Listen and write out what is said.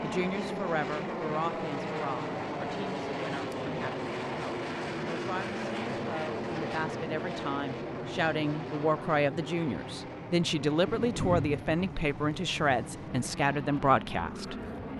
The juniors forever, hurrah fans hurrah. Our team is a winner, we're happy to help. We're driving in the basket every time, shouting the war cry of the juniors. Then she deliberately tore the offending paper into shreds and scattered them broadcast.